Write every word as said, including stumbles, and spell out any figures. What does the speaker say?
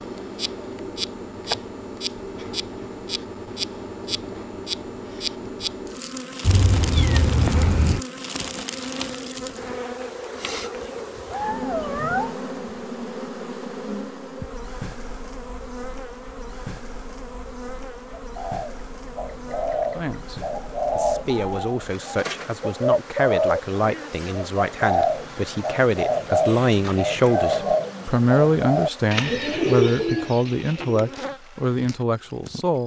The spear was also such as was not carried like a light thing in his right hand, but he carried it as lying on his shoulders. Primarily understand whether it be called the intellect or the intellectual soul.